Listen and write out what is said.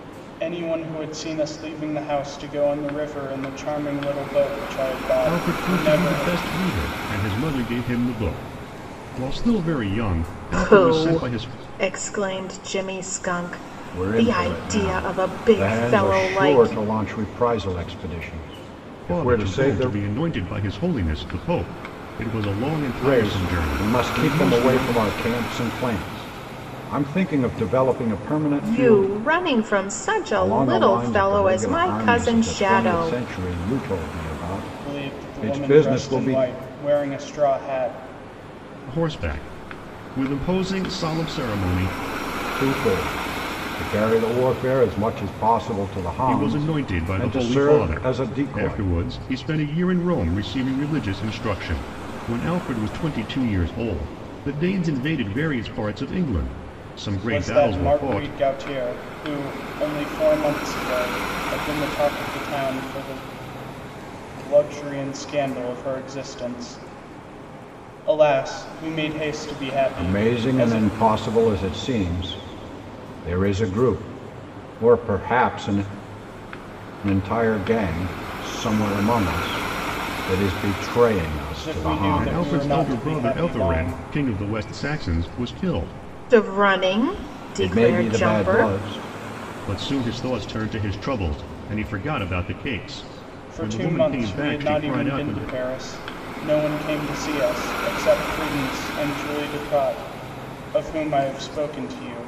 Anyone who had seen us leaving the house to go on the river in the charming little boat which I had bought. Alfred proved to be the best reader, and his mother gave him the book. While still very young, Alfred was sent by his... exclaimed Jimmy Skunk. The idea of a big fellow like... sure to launch reprisal expeditions. If we're to save them... to be anointed by His Holiness, the Pope. It was a long and tiresome journey. We must keep them away from our camps and plants. I'm thinking of developing a permanent field. You running from such a little fellow as my cousin Shadow. Century you told me about. Its business will be wearing a straw hat. Horseback, with imposing solemn ceremony. Twofold. To carry the warfare as much as possible to the Huns. He was anointed by the Holy Father. As a decoy. Afterwards, he spent a year in Rome receiving religious instruction. When Alfred was 22 years old, the Danes invaded various parts of England. Some great battles were fought. Gautier, who, only 4 months ago, had been the talk of the town for the luxury and scandal of her existence. Alas, we made haste to be happy. Amazing and impossible as it seems, there is a group, or perhaps an entire gang, somewhere among us, that is betraying us to the Huns. Alfred's elder brother Ethelred, king of the West Saxons, was killed. Of running, declared Jumper. But soon his thoughts turned to his troubles, and he forgot about the cakes. For 2 months we had not even been to Paris. No one came to see us, except Prudence and Julie Duprat, of whom I have spoken to you.